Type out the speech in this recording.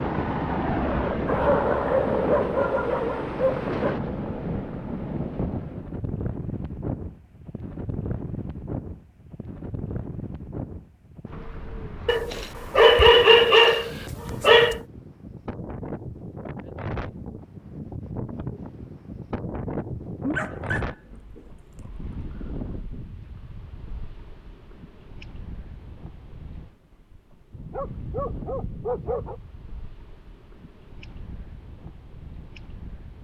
(no speech)